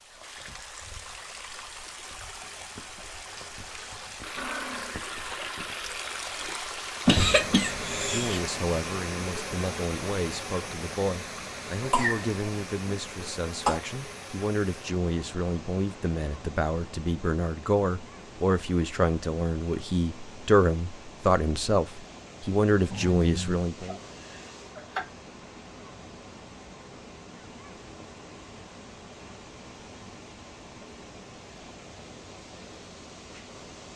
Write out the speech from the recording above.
Doing this, however, in the most benevolent way, spoke to the boy. I hope you are giving your good mistress satisfaction. He wondered if Julius really believed the man at the Bower to be Bernard Gore, or if he was trying to learn what he, Durham, thought himself. He wondered if Julius really believed.